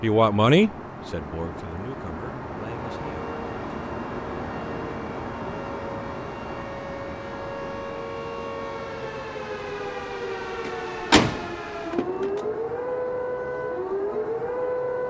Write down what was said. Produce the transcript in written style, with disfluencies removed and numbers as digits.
"You want money?" said Borg to the newcomer, laying his hand.